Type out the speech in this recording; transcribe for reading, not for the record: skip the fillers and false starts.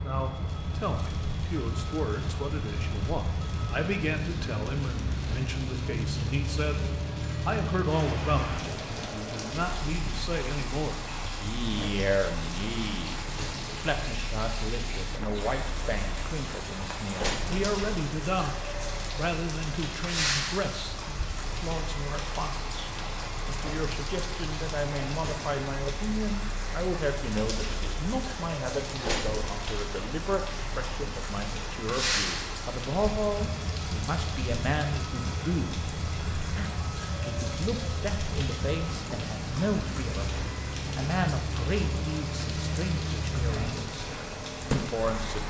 Now, tell me, fewest words, what it is you want. I began to tell him and mention the case, and he said, I have heard all about it. You do not need to say any more. Dear me. The flat mustache lifted and a white fang twinkled in a sneer. We are ready to die, rather than to transgress the laws of our fathers. As to your suggestion that I may modify my opinion, I would have you know that it is not my habit to do so after a deliberate expression of my mature views. But above all, you must be a man who proves, not who could look death in the face and have no fear of it. A man of great deeds and strange experiences. Thorn